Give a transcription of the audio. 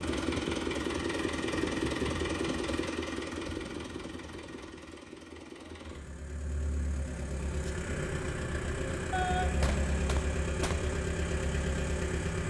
(no speech)